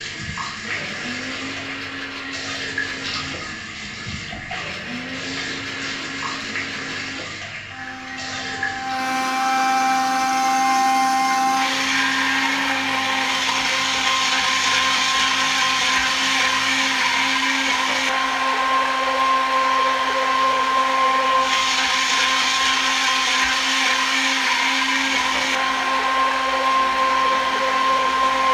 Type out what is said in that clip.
(no speech)